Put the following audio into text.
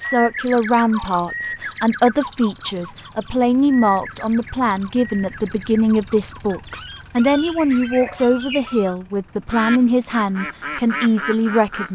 circular ramparts, and other features are plainly marked on the plan given at the beginning of this book, and anyone who walks over the hill with the plan in his hand can easily recognize